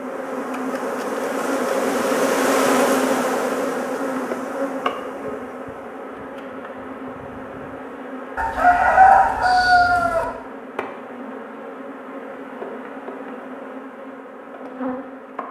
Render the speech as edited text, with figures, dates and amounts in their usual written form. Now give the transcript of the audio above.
(no speech)